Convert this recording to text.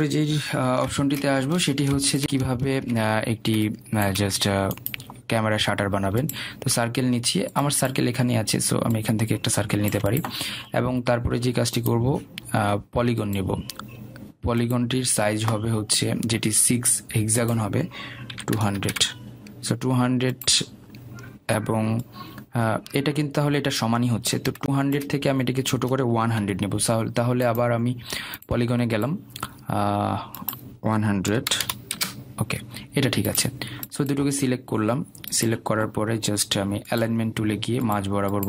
যে অপশনটিতে আসবো সেটি হচ্ছে যে কিভাবে একটি জাস্ট ক্যামেরা শাটার বানাবেন। তো সার্কেল নিচ্ছি, আমার সার্কেল এখানে আছে, সো আমি এখান থেকে একটা সার্কেল নিতে পারি এবং তারপরে যে কাজটি করব পলিগন নেব। পলিগনটির সাইজ হবে হচ্ছে যেটি 6 হেক্সাগন হবে 200, সো 200 এবং এটা কিন্তু তাহলে এটা সমানই হচ্ছে। তো 200 থেকে আমি এটাকে ছোট করে 100 নেব। তাহলে আবার আমি পলিগনে গেলাম 100, ওকে এটা ঠিক আছে। সো দুটোকে সিলেক্ট করলাম, সিলেক্ট করার পরে জাস্ট আমি অ্যালাইনমেন্ট টুলে গিয়ে মাঝ বরাবর